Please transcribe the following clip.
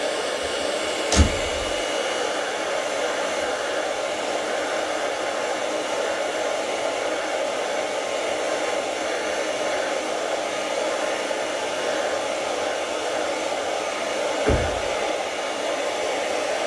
(no speech)